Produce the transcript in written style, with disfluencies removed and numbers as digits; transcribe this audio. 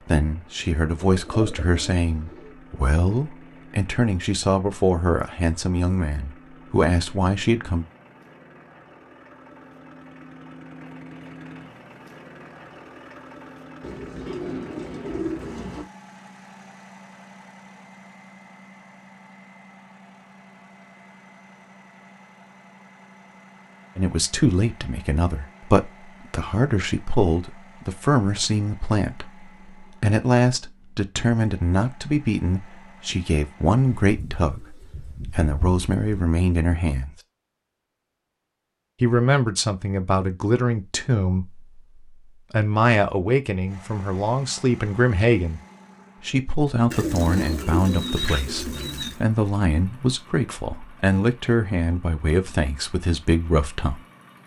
Then she heard a voice close to her saying, "Well?" And turning, she saw before her a handsome young man, who asked why she had come. And it was too late to make another. But the harder she pulled, the firmer seemed the plant. And at last, determined not to be beaten, she gave one great tug, and the rosemary remained in her hands. He remembered something about a glittering tomb and Maya awakening from her long sleep in Grimhagen. She pulled out the thorn and bound up the place, and the lion was grateful and licked her hand by way of thanks with his big rough tongue.